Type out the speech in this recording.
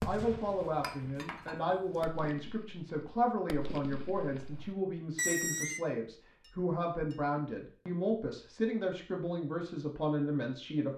I will follow after him, and I will write my inscription so cleverly upon your foreheads that you will be mistaken for slaves, who have been branded. Eumolpus, sitting there scribbling verses upon an immense sheet of